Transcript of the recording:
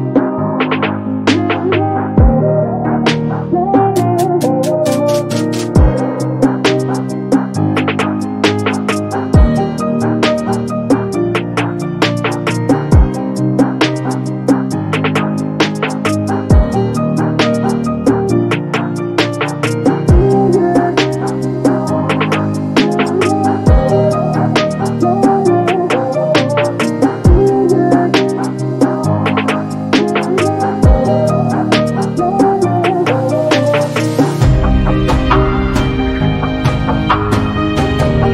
(no speech)